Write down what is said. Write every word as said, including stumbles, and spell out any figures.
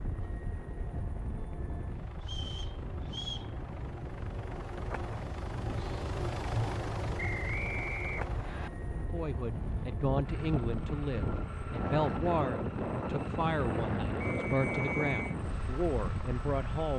Boyhood had gone to England to live, and Belvoir took fire one night and was burnt to the ground. War and brought home